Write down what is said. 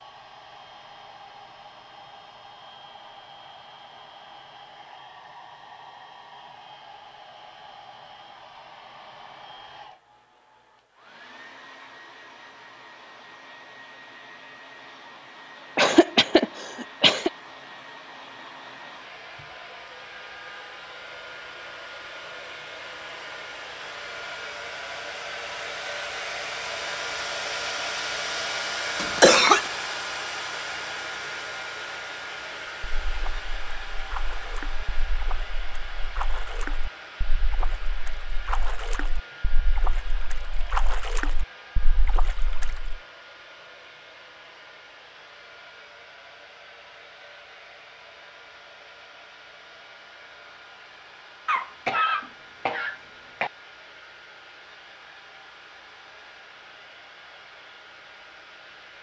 (no speech)